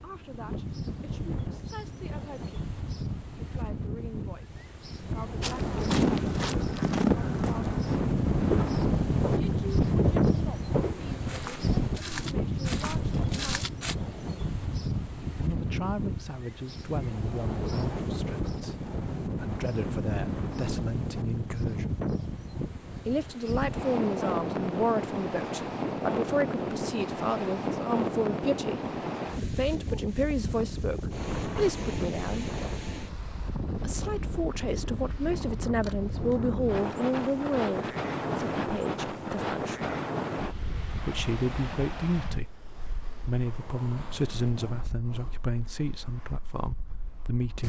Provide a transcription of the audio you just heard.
After that, it should be precisely as I please, replied the ringing voice, while the black eyed child fluttered about on the floor. Did you or did you not receive the requested information last night? One of the tribe of savages dwelling in yonder marble street, and dreaded for their desolating incursion. He lifted the light form in his arms and bore it from the boat, but before he could proceed farther with his arm full of beauty, the faint but imperious voice spoke. "Please put me down." "A slight foretaste of what most of its inhabitants will behold in the world," said the page with a flourish. Which he did with great dignity, many of the prominent citizens of Athens occupying seats on the platform, the meeting